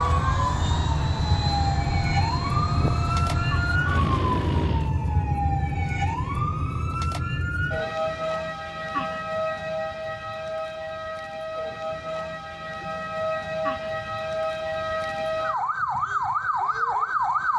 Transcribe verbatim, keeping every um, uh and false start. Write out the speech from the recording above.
(no speech)